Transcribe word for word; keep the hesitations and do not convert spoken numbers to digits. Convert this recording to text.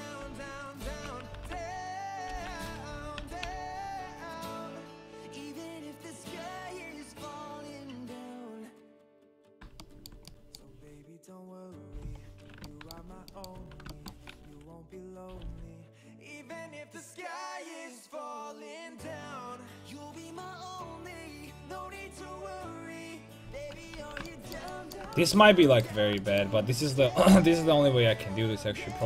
down, down, down, down, down. Even if the sky is falling down. So baby, don't worry, you are my only. You won't be lonely. Even if the sky is falling down, you'll be my only. No need to worry, baby. Are you down, down? This might be like very bad, but this is the this is the only way I can do this actually.